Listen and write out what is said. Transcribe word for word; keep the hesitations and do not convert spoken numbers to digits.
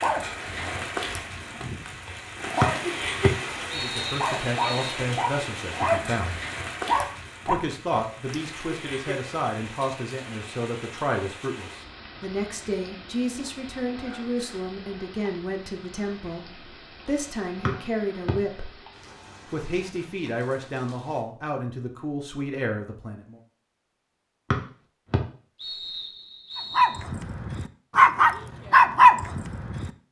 First attack all Spanish vessels that could be found. Quick as thought, the beast twisted his head aside and tossed his antlers so that the try was fruitless. The next day, Jesus returned to Jerusalem and again went to the temple. This time he carried a whip. With hasty feet I rushed down the hall, out into the cool, sweet air of the planet Mars.